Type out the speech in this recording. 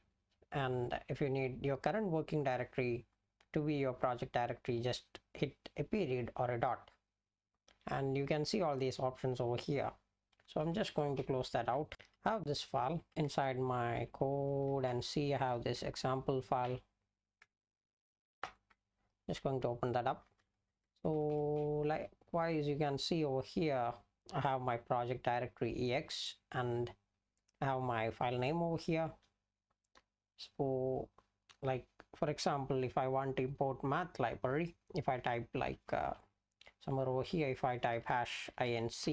And if you need your current working directory to be your project directory, just hit a period or a dot, and you can see all these options over here. So I'm just going to close that out. I have this file inside my code, and see I have this example file. Just going to open that up. So likewise, you can see over here I have my project directory EX, and I have my file name over here. So like for example, if I want to import math library, if I type like somewhere over here, if I type #inc